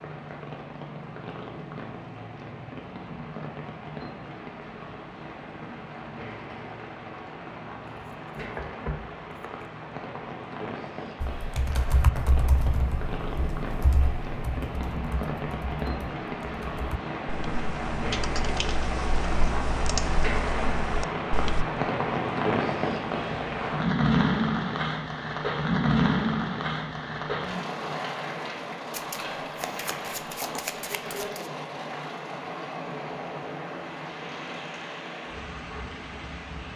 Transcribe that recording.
(no speech)